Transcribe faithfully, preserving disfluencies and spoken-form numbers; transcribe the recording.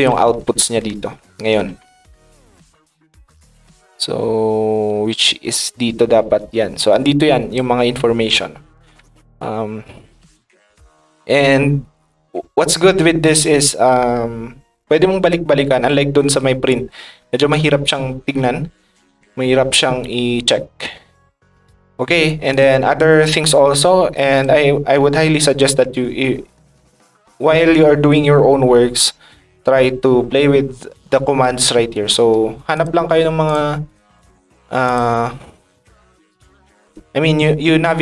yung outputs niya dito ngayon. So, which is dito dapat yan. So, andito yan, yung mga information. Um, and, what's good with this is, um, pwede mong balik-balikan. Unlike dun sa may print, medyo mahirap siyang tignan. Mahirap siyang i-check. Okay, and then other things also, and I, I would highly suggest that you, you, while you are doing your own works, try to play with the commands right here. So, hanap lang kayo ng mga Uh, I mean, you, you navigate